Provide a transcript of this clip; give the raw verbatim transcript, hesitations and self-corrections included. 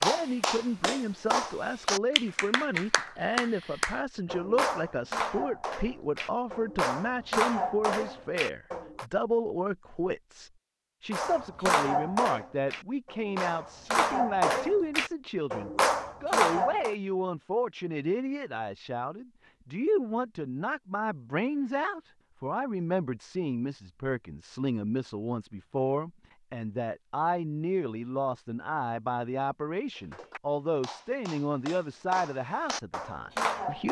Then he couldn't bring himself to ask a lady for money, and if a passenger looked like a sport, Pete would offer to match him for his fare. Double or quits. She subsequently remarked that we came out sleeping like two innocent children. "Go away, you unfortunate idiot," I shouted. "Do you want to knock my brains out?" For I remembered seeing Missus Perkins sling a missile once before, and that I nearly lost an eye by the operation, although standing on the other side of the house at the time.